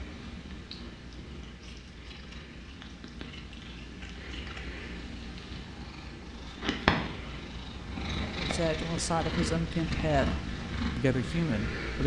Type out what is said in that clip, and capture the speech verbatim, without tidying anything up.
On the side of his unkempt head. Together human.